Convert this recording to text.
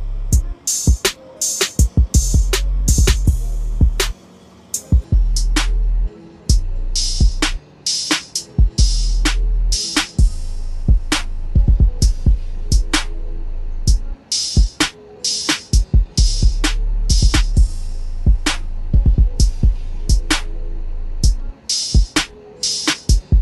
(no speech)